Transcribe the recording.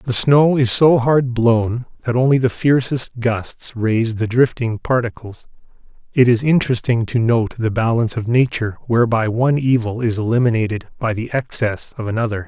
The snow is so hard blown that only the fiercest gusts raise the drifting particles. It is interesting to note the balance of nature whereby one evil is eliminated by the excess of another.